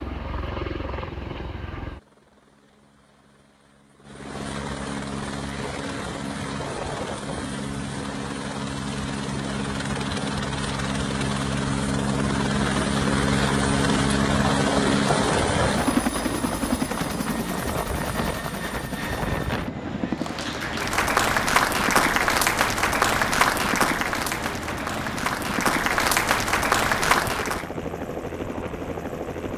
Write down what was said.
(no speech)